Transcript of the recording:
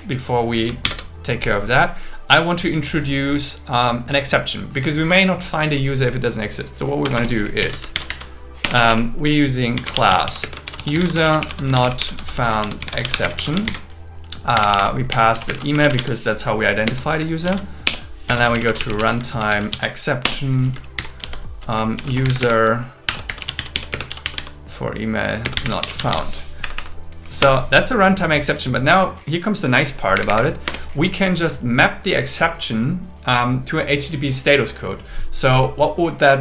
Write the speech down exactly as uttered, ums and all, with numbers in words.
before we take care of that, I want to introduce um, an exception, because we may not find a user if it doesn't exist. So what we're going to do is um, we're using class user not found exception. Uh, we pass the email because that's how we identify the user. And then we go to runtime exception um, user for email not found. So that's a runtime exception, but now here comes the nice part about it. We can just map the exception um, to an H T T P status code. So what would that